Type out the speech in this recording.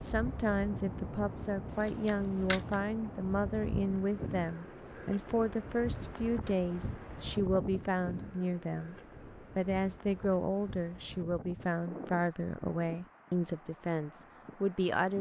Sometimes, if the pups are quite young, you will find the mother in with them, and for the first few days she will be found near them. But as they grow older, she will be found farther away. Means of defense would be uttered